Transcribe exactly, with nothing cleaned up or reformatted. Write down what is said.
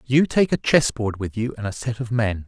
You take a chessboard with you and a set of men.